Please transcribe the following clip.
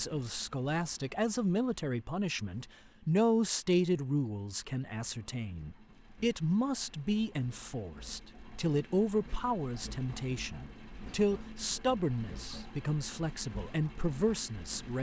of scholastic as of military punishment, no stated rules can ascertain. It must be enforced till it overpowers temptation, till stubbornness becomes flexible and perverseness